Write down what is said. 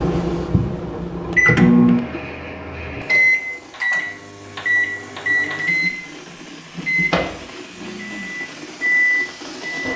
(no speech)